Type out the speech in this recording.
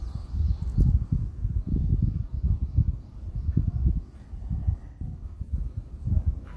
(no speech)